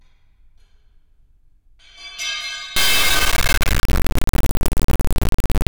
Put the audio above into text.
(no speech)